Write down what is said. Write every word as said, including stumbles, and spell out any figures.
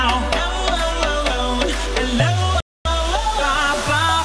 (no speech)